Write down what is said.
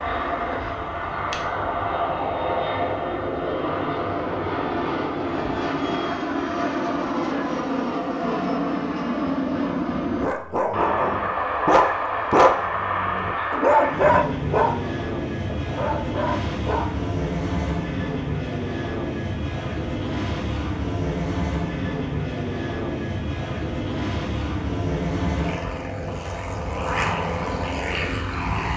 (no speech)